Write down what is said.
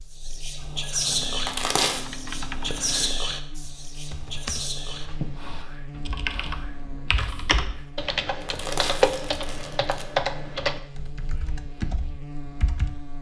(no speech)